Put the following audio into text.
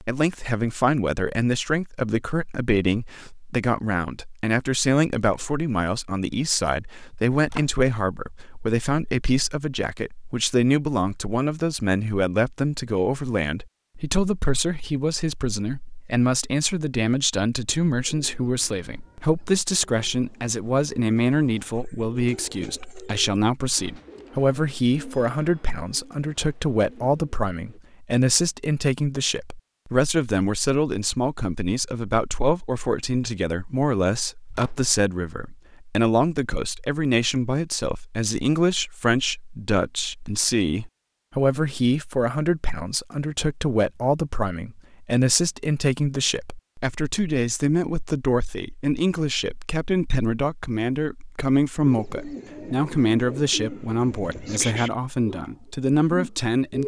at length having fine weather and the strength of the current abating, they got round, and after sailing about 40 miles on the east side, they went into a harbor, where they found a piece of a jacket, which they knew belonged to one of those men who had left them to go overland. He told the purser he was his prisoner, and must answer the damage done to 2 merchants who were slaving. Hope this discretion, as it was in a manner needful, will be excused. I shall now proceed. However, he, for 100 pounds, undertook to wet all the priming, and assist in taking the ship. The rest of them were settled in small companies of about 12 or 14 together, more or less, up the said river, and along the coast, every nation by itself, as the English, French, Dutch, and sea. However, he, for 100 pounds, undertook to wet all the priming, and assist in taking the ship. After 2 days they met with the Dorothy, an English ship, Captain Penradoc, commander, coming from Mocha. Now commander of the ship, went on board, as they had often done, to the number of 10, and